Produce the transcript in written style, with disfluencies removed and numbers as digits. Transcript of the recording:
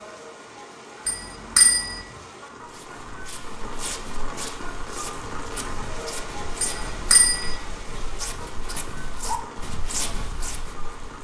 (no speech)